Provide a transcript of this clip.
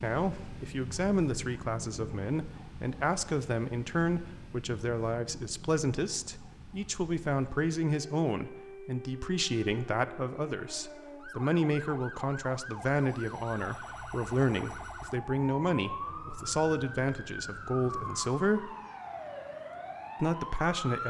Now, if you examine the three classes of men and ask of them in turn which of their lives is pleasantest, each will be found praising his own and depreciating that of others. The moneymaker will contrast the vanity of honor or of learning, if they bring no money, with the solid advantages of gold and silver. Not the passionate